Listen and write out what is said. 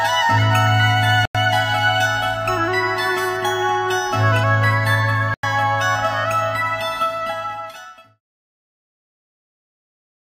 (no speech)